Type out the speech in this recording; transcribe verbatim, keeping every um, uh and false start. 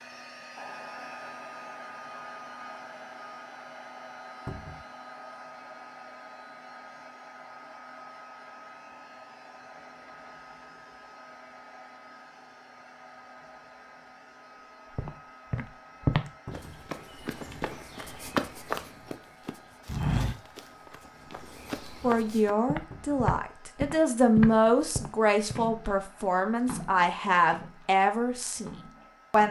For your delight. It is the most graceful performance I have ever seen.